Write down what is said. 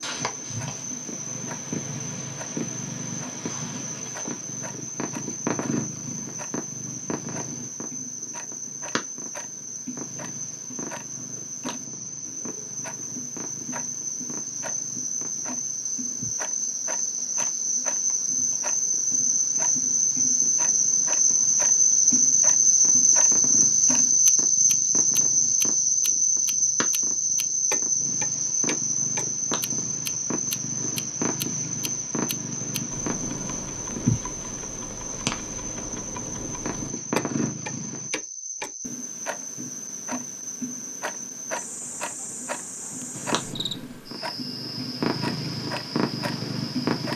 (no speech)